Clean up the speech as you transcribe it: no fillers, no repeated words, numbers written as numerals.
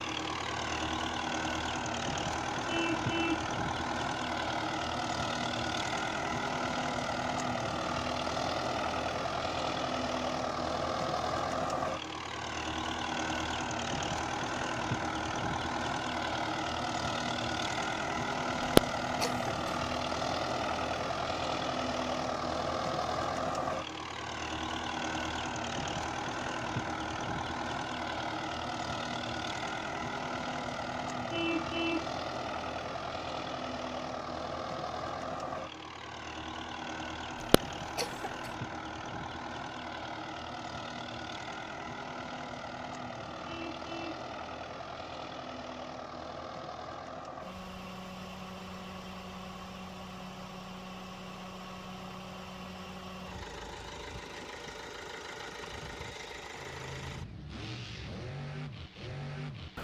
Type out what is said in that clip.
(no speech)